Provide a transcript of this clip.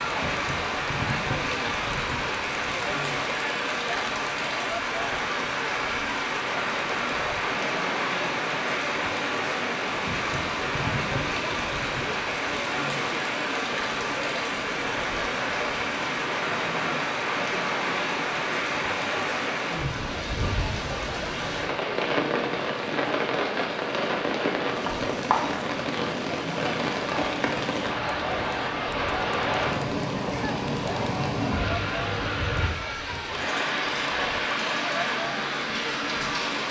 (no speech)